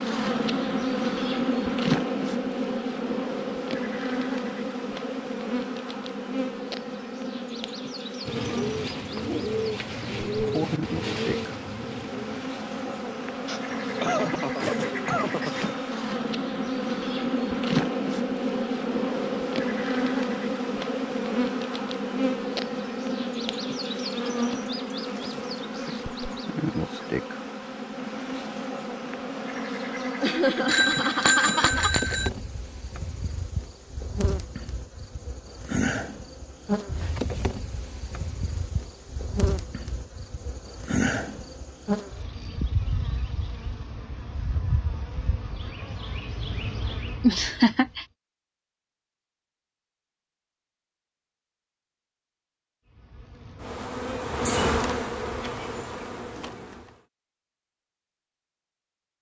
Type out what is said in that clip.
Stick.